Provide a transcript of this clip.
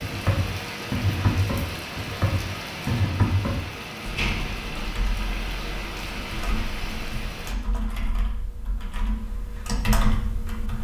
(no speech)